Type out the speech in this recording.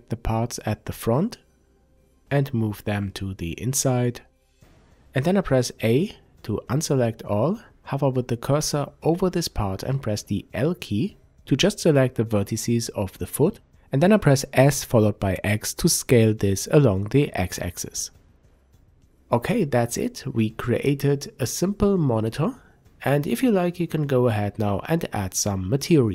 the parts at the front and move them to the inside. And then I press A to unselect all, hover with the cursor over this part and press the L key to just select the vertices of the foot. And then I press S followed by X to scale this along the X-axis. Okay, that's it. We created a simple monitor. And if you like, you can go ahead now and add some material.